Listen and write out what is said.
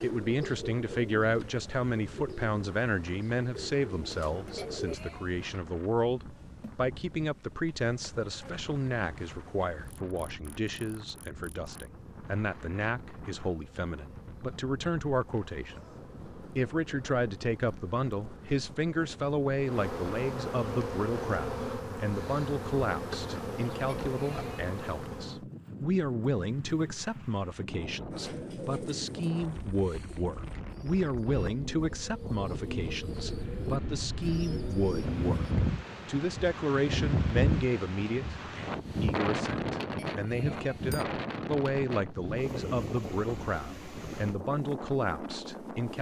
It would be interesting to figure out just how many foot-pounds of energy men have saved themselves since the creation of the world by keeping up the pretense that a special knack is required for washing dishes and for dusting, and that the knack is wholly feminine. But to return to our quotation. If Richard tried to take up the bundle, his fingers fell away like the legs of the brittle crab, and the bundle collapsed, incalculable and helpless. We are willing to accept modifications, but the scheme would work. We are willing to accept modifications, but the scheme would work. To this declaration, men gave immediate, eager assent, and they have kept it up, away like the legs of the brittle crab, and the bundle collapsed, incalculable.